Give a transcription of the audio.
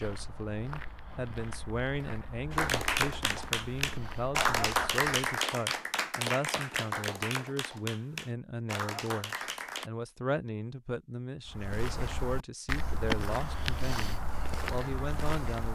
Joseph Lane had been swearing and angered impatience for being compelled to make so late a start, and thus encounter a dangerous wind in a narrow gorge, and was threatening to put the missionaries ashore to seek their lost companion, while he went on down the